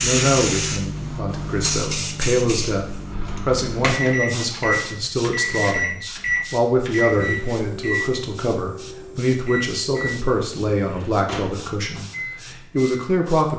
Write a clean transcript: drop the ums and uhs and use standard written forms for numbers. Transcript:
No, returned Monte Cristo, pale as death, pressing one hand on his heart to still its throbbings, while with the other he pointed to a crystal cover, beneath which a silken purse lay on a black velvet cushion. It was a clear prophet